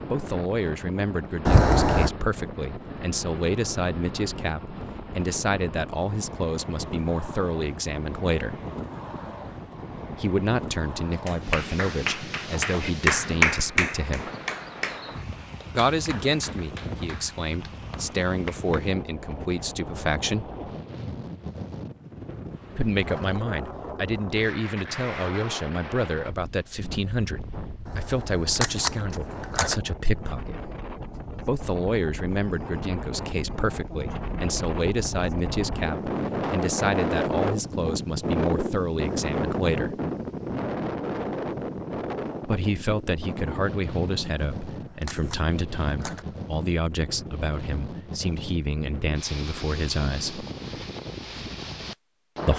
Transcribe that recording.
Both the lawyers remembered Gurdjieffer's case perfectly, and so laid aside Mitya's cap and decided that all his clothes must be more thoroughly examined later. He would not turn to Nikolai Parfenovitch as though he disdained to speak to him. "God is against me!" he exclaimed, staring before him in complete stupefaction. "Couldn't make up my mind. I didn't dare even to tell Alyosha, my brother, about that 1,500. I felt I was such a scoundrel and such a pickpocket." Both the lawyers remembered Gurdjieffer's case perfectly, and so laid aside Mitya's cap and decided that all his clothes must be more thoroughly examined later. But he felt that he could hardly hold his head up, and from time to time, all the objects about him seemed heaving and dancing before his eyes. The